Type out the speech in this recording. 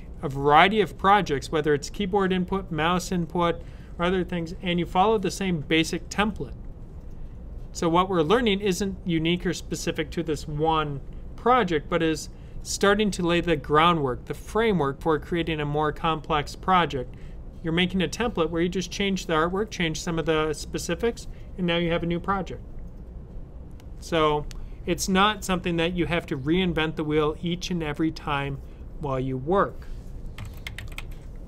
a variety of projects, whether it's keyboard input, mouse input, or other things, and you follow the same basic template. So what we're learning isn't unique or specific to this one project, but is starting to lay the groundwork, the framework for creating a more complex project. You're making a template where you just change the artwork, change some of the specifics, and now you have a new project. So it's not something that you have to reinvent the wheel each and every time while you work.